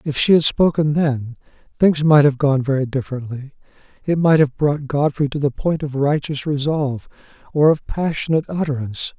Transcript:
If she had spoken then, things might have gone very differently. It might have brought Godfrey to the point of righteous resolve, or of passionate utterance.